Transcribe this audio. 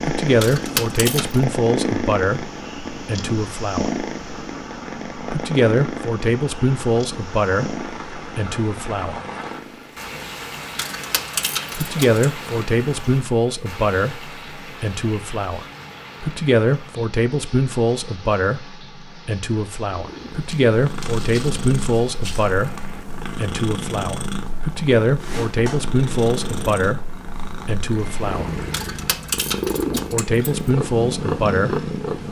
Put together 4 tablespoonfuls of butter and 2 of flour. Put together 4 tablespoonfuls of butter and 2 of flour. Put together 4 tablespoonfuls of butter and 2 of flour. Put together 4 tablespoonfuls of butter and 2 of flour. Put together 4 tablespoonfuls of butter and 2 of flour. Put together 4 tablespoonfuls of butter and 2 of flour. 4 tablespoonfuls of butter